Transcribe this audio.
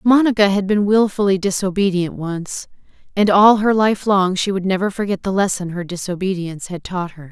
Monica had been willfully disobedient once, and all her life long she would never forget the lesson her disobedience had taught her.